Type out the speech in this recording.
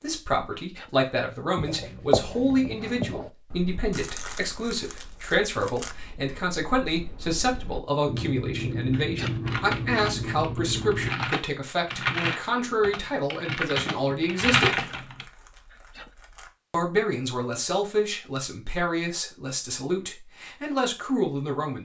This property, like that of the Romans, was wholly individual, independent, exclusive, transferable, and consequently susceptible of accumulation and invasion. I ask how prescription could take effect when a contrary title and possession already existed. Barbarians were less selfish, less imperious, less dissolute, and less cruel than the Romans.